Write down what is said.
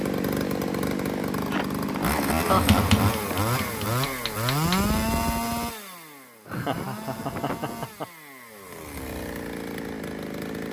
(no speech)